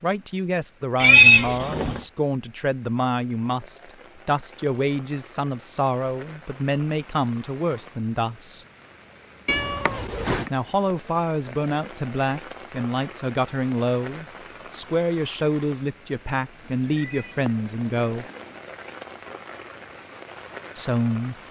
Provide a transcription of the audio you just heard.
Right you guessed the rising mar, and scorn to tread the mire you must. Dust your wages, son of sorrow, but men may come to worse than dust. Now hollow fires burn out to black, and lights are guttering low. Square your shoulders, lift your pack, and leave your friends and go. Sown